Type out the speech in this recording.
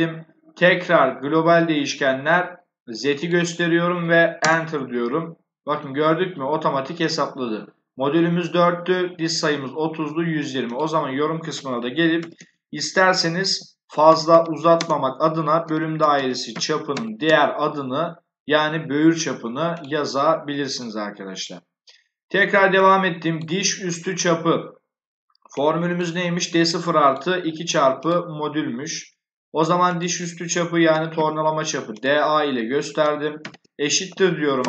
Tekrar global değişkenler z'yi gösteriyorum ve enter diyorum. Bakın gördük mü? Otomatik hesapladı. Modülümüz 4'tü. Disk sayımız 30'du. 120. O zaman yorum kısmına da gelip isterseniz fazla uzatmamak adına bölüm dairesi çapının diğer adını yani böğür çapını yazabilirsiniz arkadaşlar. Tekrar devam ettim. Diş üstü çapı. Formülümüz neymiş? D0 artı 2 çarpı modülmüş. O zaman diş üstü çapı yani tornalama çapı DA ile gösterdim. Eşittir diyorum